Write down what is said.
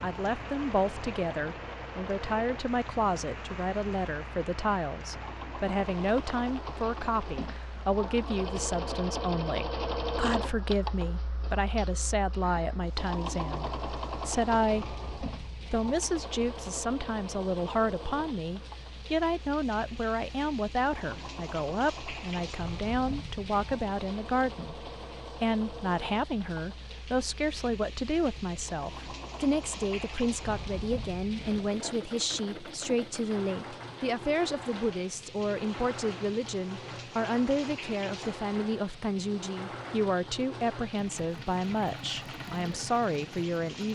I'd left them both together and retired to my closet to write a letter for the tiles, but having no time for a copy, I will give you the substance only. God forgive me, but I had a sad lie at my tongue's end. Said I, though Mrs. Jewkes is sometimes a little hard upon me, yet I know not where I am without her. I go up, and I come down, to walk about in the garden, and, not having her, know scarcely what to do with myself. The next day the prince got ready again, and went with his sheep straight to the lake. The affairs of the Buddhist, or imported religion, are under the care of the family of Kanjuji. You are too apprehensive by much. I am sorry for your uneasiness.